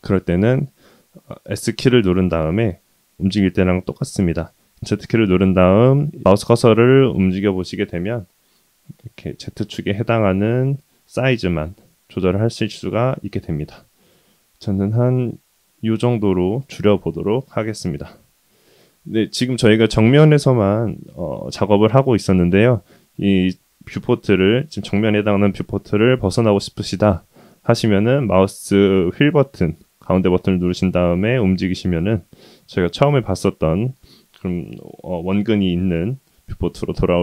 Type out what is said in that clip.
그럴 때는 S키를 누른 다음에 움직일 때랑 똑같습니다. Z키를 누른 다음 마우스 커서를 움직여 보시게 되면 이렇게 Z축에 해당하는 사이즈만 조절을 하실 수가 있게 됩니다. 저는 한 이 정도로 줄여보도록 하겠습니다. 네, 지금 저희가 정면에서만 작업을 하고 있었는데요. 이 뷰포트를 지금 정면에 해당하는 뷰포트를 벗어나고 싶으시다 하시면은 마우스 휠 버튼, 가운데 버튼을 누르신 다음에 움직이시면은 저희가 처음에 봤었던 그런 원근이 있는 뷰포트로 돌아올